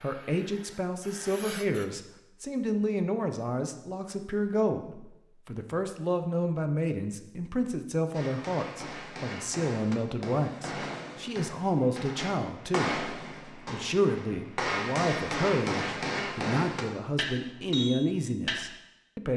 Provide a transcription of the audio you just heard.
Her aged spouse's silver hairs seemed in Leonora's eyes locks of pure gold, for the first love known by maidens imprints itself on their hearts like a seal on melted wax. She is almost a child, too. Assuredly, a wife of her age could not give a husband any uneasiness.